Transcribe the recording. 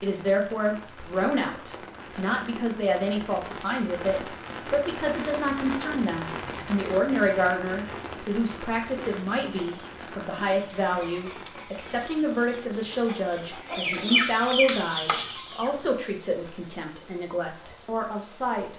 It is therefore thrown out, not because they have any fault to find with it, but because it does not concern them, and the ordinary gardener, to whose practice it might be of the highest value, accepting the verdict of the show judge as an infallible guide, also treats it with contempt and neglect, or of sight,